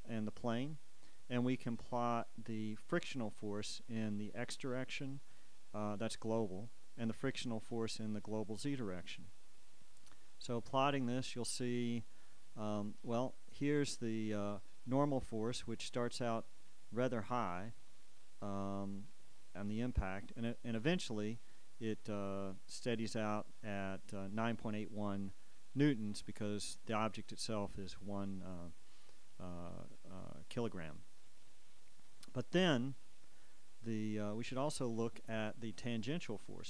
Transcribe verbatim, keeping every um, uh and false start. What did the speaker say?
and the plane, and we can plot the frictional force in the x direction, uh, that's global, and the frictional force in the global z direction. So plotting this, you'll see, um, well, here's the uh, normal force, which starts out rather high um, on the impact, and, it, and eventually it uh, steadies out at uh, nine point eight one newtons because the object itself is one uh, uh, uh, kilogram. But then the uh, we should also look at the tangential force.